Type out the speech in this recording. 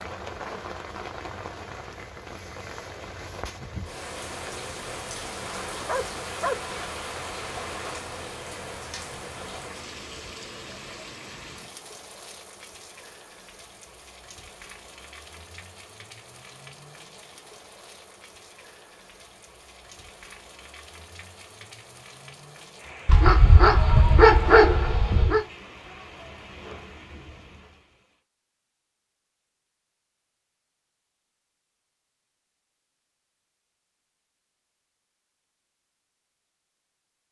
(no speech)